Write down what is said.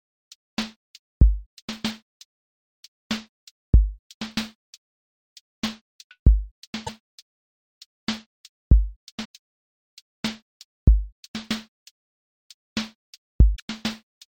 (no speech)